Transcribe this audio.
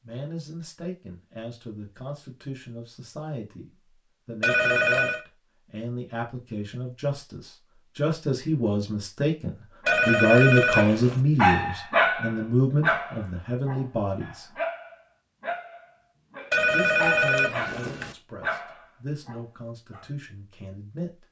Man is mistaken as to the constitution of society, the nature of right, and the application of justice, just as he was mistaken regarding the cause of meteors and the movement of the heavenly bodies. This Voltaire has ever expressed, this no constitution can admit.